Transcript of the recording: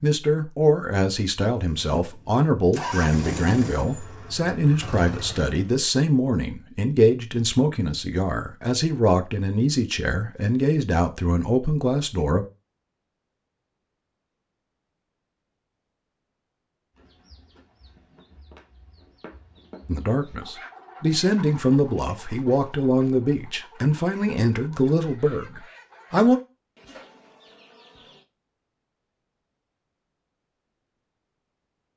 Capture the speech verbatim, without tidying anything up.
Mister or, as he styled himself, Honourable Granby Greenville sat in his private study this same morning, engaged in smoking a cigar, as he rocked in an easy chair and gazed out through an open glass door in the darkness. Descending from the bluff, he walked along the beach, and finally entered the little burg. I won't